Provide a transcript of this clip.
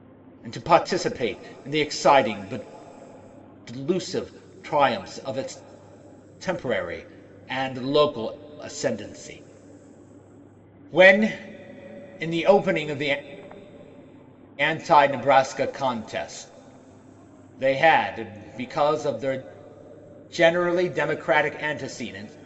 and to participate in the exciting but delusive triumphs of its temporary and local ascendancy. When, in the opening of the anti-Nebraska contest, they had, because of their generally Democratic antecedents,